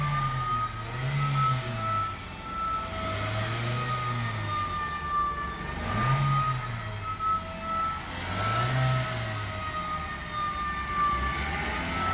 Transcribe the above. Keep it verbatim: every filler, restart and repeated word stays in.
(no speech)